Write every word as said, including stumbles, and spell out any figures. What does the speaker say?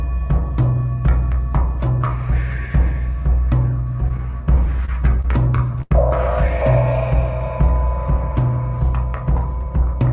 (no speech)